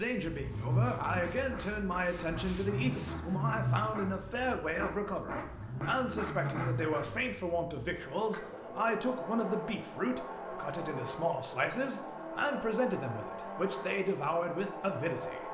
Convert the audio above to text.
Danger being over, I again turned my attention to the eagles, whom I found in a fair way of recovery. And suspecting that they were faint for want of victuals, I took one of the beef fruit, cut it into small slices, and presented them with it, which they devoured with avidity.